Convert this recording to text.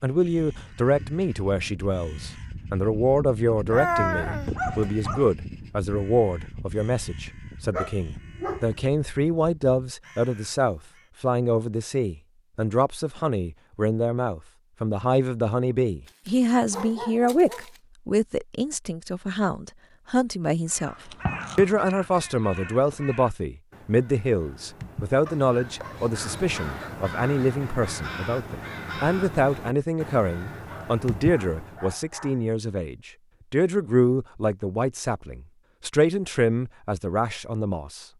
And will you direct me to where she dwells? And the reward of your directing me will be as good as the reward of your message, said the king. There came 3 white doves out of the south, flying over the sea, and drops of honey were in their mouth, from the hive of the honey bee. He has been here a week, with the instinct of a hound, hunting by himself. Deirdre and her foster mother dwelt in the bothy, mid the hills, without the knowledge or the suspicion of any living person about them, and without anything occurring until Deirdre was 16 years of age. Deirdre grew like the white sapling, straight and trim as the rash on the moss.